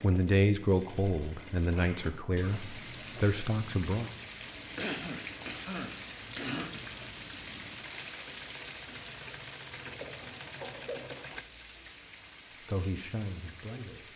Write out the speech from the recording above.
When the days grow cold and the nights are clear, their stocks are brought. Though he shines brighter.